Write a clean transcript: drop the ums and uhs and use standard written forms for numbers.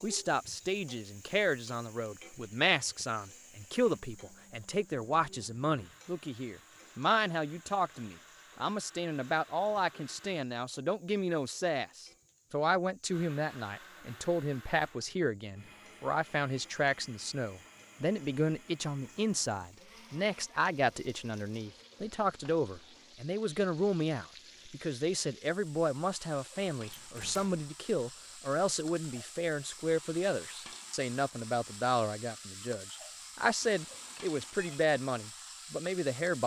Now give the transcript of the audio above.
We stop stages and carriages on the road with masks on and kill the people and take their watches and money. Looky here. Mind how you talk to me. I'm a-standing about all I can stand now, so don't give me no sass. So I went to him that night and told him Pap was here again, where I found his tracks in the snow. Then it begun to itch on the inside. Next, I got to itching underneath. They talked it over, and they was gonna rule me out, because they said every boy must have a family or somebody to kill, or else it wouldn't be fair and square for the others. Say nothing about the $1 I got from the judge. I said it was pretty bad money, but maybe the hair